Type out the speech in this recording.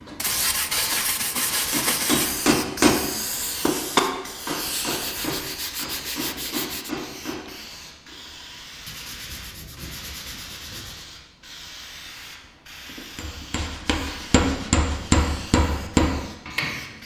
(no speech)